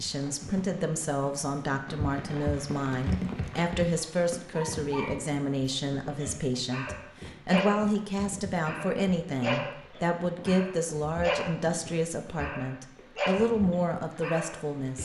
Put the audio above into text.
printed themselves on Dr. Martineau's mind after his first cursory examination of his patient, and while he cast about for anything that would give this large, industrious apartment a little more of the restfulness